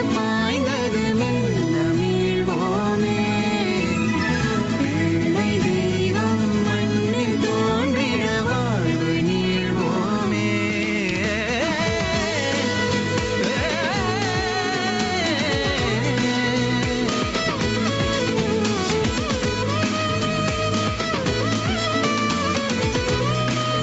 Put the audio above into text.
(no speech)